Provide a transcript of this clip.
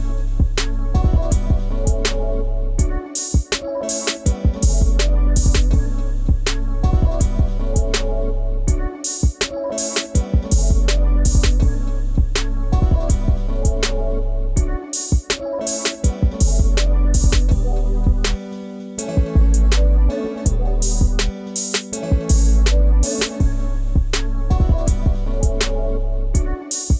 (no speech)